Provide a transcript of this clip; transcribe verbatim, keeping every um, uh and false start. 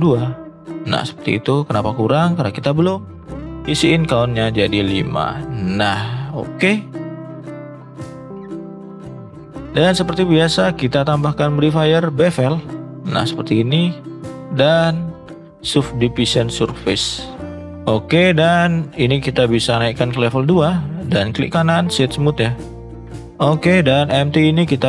dua. Nah seperti itu. Kenapa kurang? Karena kita belum isiin countnya jadi lima. Nah oke okay. Dan seperti biasa kita tambahkan modifier bevel. Nah seperti ini. Dan subdivision surface. Oke, dan ini kita bisa naikkan ke level dua. Dan klik kanan set smooth ya. Oke, dan empty ini kita